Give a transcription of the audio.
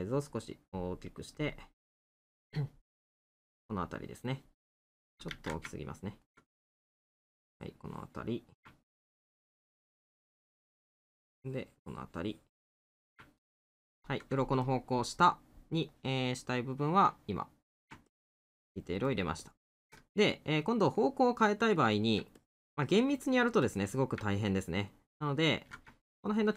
サイズを少し大きくして、このあたりですね。ちょっと大きすぎますね。はい、このあたり。で、このあたり。はい、鱗の方向下に、したい部分は今、ディテールを入れました。で、今度方向を変えたい場合に、厳密にやるとですね、すごく大変ですね。なので、この辺の